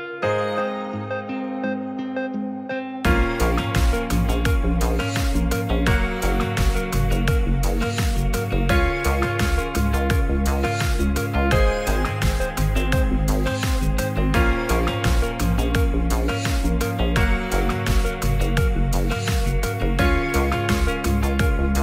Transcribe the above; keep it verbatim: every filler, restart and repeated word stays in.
(no speech)